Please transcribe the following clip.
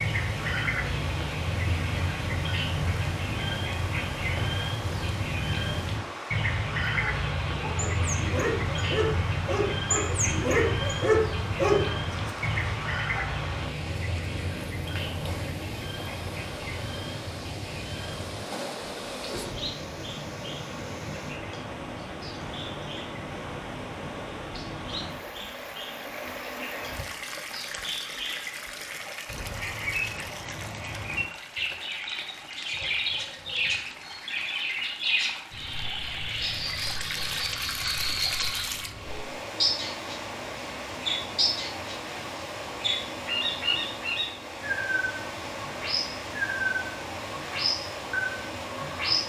(no speech)